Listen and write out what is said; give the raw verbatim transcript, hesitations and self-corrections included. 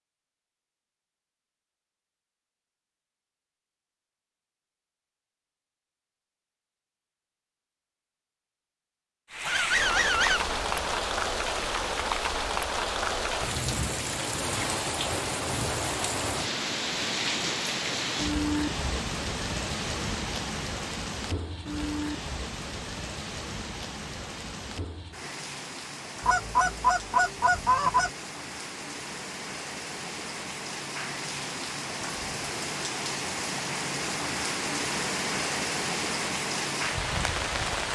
(no speech)